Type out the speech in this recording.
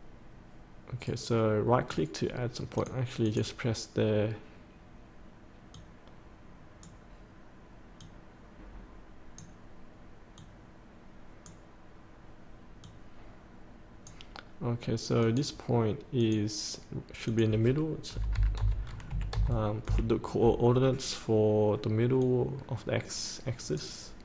Okay, so right click to add some point. Actually just press there. Okay, so this point should be in the middle. Put the coordinates for the middle of the x-axis.